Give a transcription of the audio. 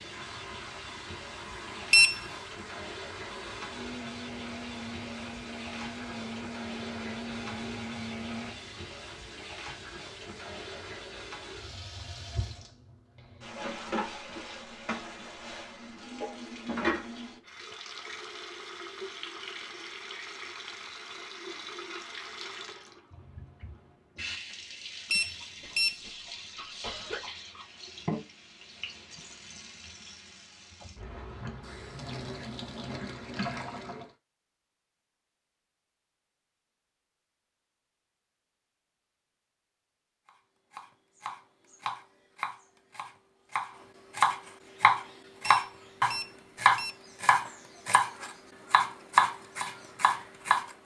(no speech)